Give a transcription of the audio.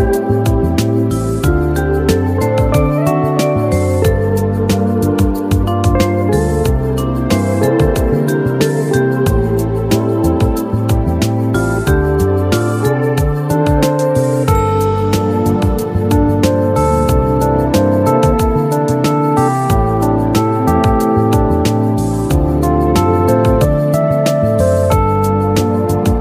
(no speech)